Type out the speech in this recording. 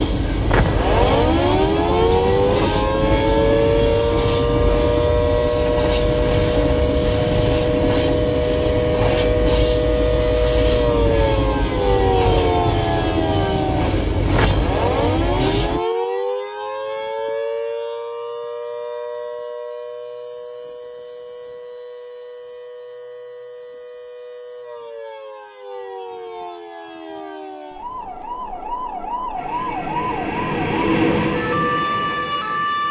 (no speech)